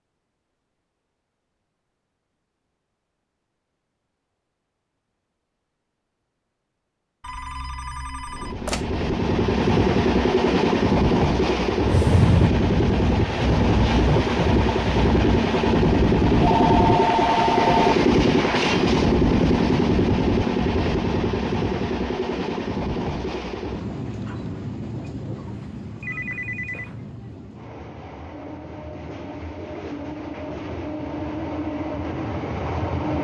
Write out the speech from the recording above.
(no speech)